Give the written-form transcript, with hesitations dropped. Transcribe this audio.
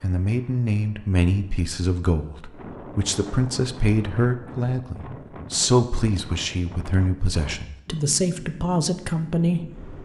And the maiden named many pieces of gold, which the princess paid her gladly. So pleased was she with her new possession. To the safe deposit company.